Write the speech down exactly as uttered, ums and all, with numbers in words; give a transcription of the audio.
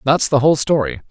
That's the whole story.